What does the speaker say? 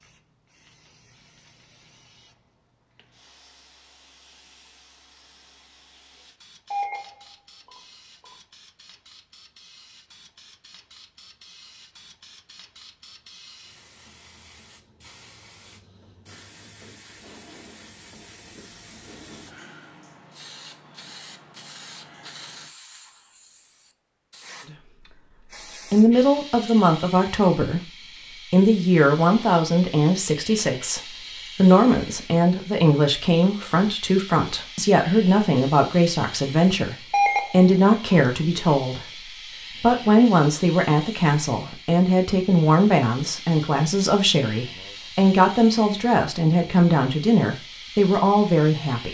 In the middle of the month of October, in the year 1066, the Normans and the English came front to front. As yet heard nothing about Greystock's adventure, and did not care to be told. But when once they were at the castle, and had taken warm baths and glasses of sherry, and got themselves dressed and had come down to dinner, they were all very happy.